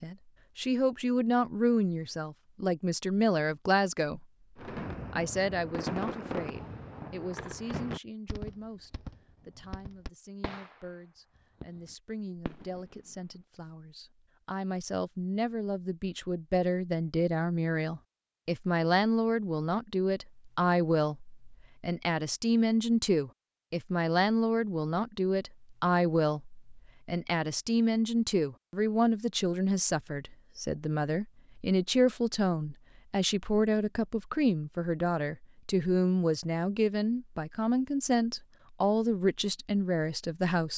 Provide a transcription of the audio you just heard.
said. She hoped you would not ruin yourself, like Mr. Miller of Glasgow. I said I was not afraid. It was the season she enjoyed most, the time of the singing of birds and the springing of delicate scented flowers. I myself never loved the beechwood better than did our Muriel. If my landlord will not do it, I will. And add a steam engine too. If my landlord will not do it, I will. And add a steam engine too. Every one of the children has suffered, said the mother, in a cheerful tone, as she poured out a cup of cream for her daughter, to whom was now given, by common consent, all the richest and rarest of the house.